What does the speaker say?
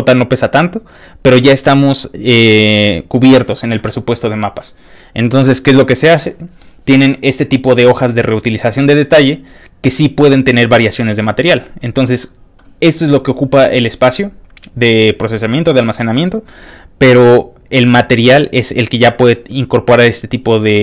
no pesa tanto, pero ya estamos cubiertos en el presupuesto de mapas. Entonces, ¿qué es lo que se hace? Tienen este tipo de hojas de reutilización de detalle que sí pueden tener variaciones de material. Entonces, esto es lo que ocupa el espacio de procesamiento, de almacenamiento, pero el material es el que ya puede incorporar este tipo de